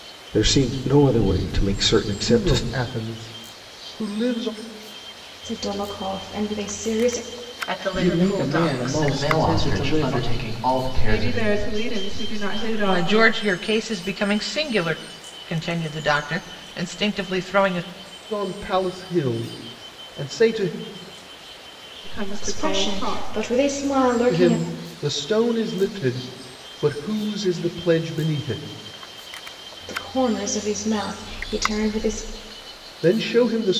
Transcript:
There seemed no other way to make certain except Athens, who lives on... To Dolokhov, and with a serious... At the Liverpool docks, and male officers are undertaking all the cares... Maybe there are Toledans who do not hit on... George, your case is becoming singular, continued the doctor, instinctively throwing a... on Palace Hill, and say to him... Expression, but with a smile lurking in... The stone is lifted, but whose is the pledge beneath it? The corners of his mouth, he turned with his... Then show him the...